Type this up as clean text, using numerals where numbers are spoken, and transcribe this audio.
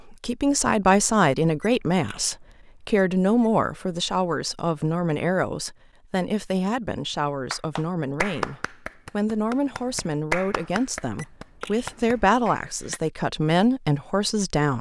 keeping side by side in a great mass, cared no more for the showers of Norman arrows than if they had been showers of Norman rain. When the Norman horsemen rode against them, with their battle axes they cut men and horses down.